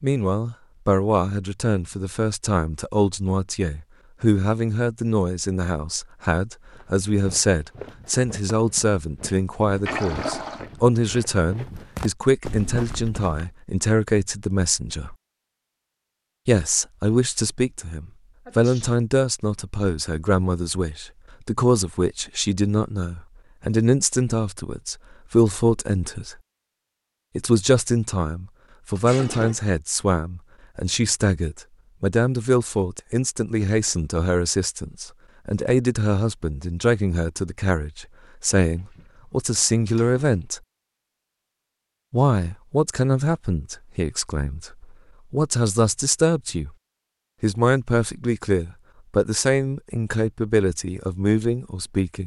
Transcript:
Meanwhile, Barrois had returned for the first time to old Noirtier, who, having heard the noise in the house, had, as we have said, sent his old servant to inquire the cause. On his return, his quick, intelligent eye interrogated the messenger. Yes, I wish to speak to him. Valentine durst not oppose her grandmother's wish, the cause of which she did not know, and an instant afterwards Villefort entered. It was just in time, for Valentine's head swam, and she staggered. Madame de Villefort instantly hastened to her assistance, and aided her husband in dragging her to the carriage, saying, "What a singular event!" "Why, what can have happened?" he exclaimed. "What has thus disturbed you?" His mind perfectly clear, but the same incapability of moving or speaking.